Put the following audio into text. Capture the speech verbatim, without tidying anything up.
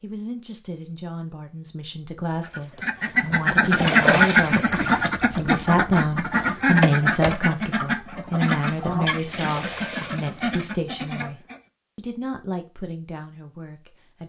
He was interested in John Barton's mission to Glasgow and wanted to hear all about it. So he sat down and made himself comfortable in a manner that Mary saw was meant to be stationary. He did not like putting down her work at